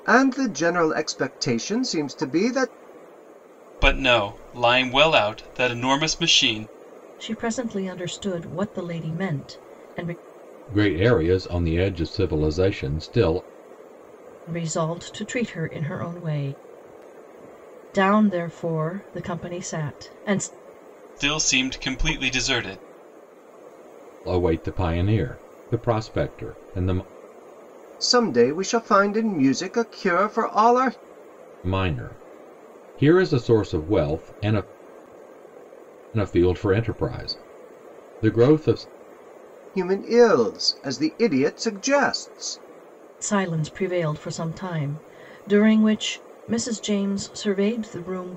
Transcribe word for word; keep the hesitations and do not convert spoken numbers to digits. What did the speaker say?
And the general expectation seems to be that... But no, lying well out, that enormous machine... She presently understood what the lady meant, and... Re Great areas on the edge of civilization still... resolved to treat her in her own way. Down, therefore, the company sat, and... still seemed completely deserted. Await the pioneer, the prospector, and the... Someday we shall find in music a cure for all our... Miner. Here is a source of wealth and a... and a field for enterprise. The growth of... human ills, as the idiot suggests. Silence prevailed for some time, during which Missus James surveyed the room